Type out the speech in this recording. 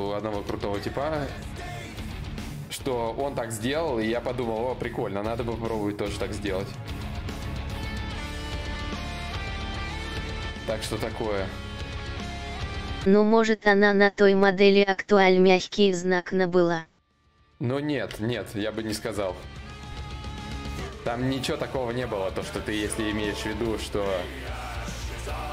одного крутого типа, что он так сделал, и я подумал, о, прикольно, надо бы попробовать тоже так сделать. Так что такое. Ну, может, она на той модели актуаль мягкий знак набыла. Но нет, я бы не сказал. Там ничего такого не было, то, что ты, если имеешь в виду, что